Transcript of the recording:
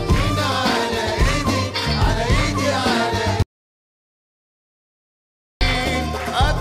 (no speech)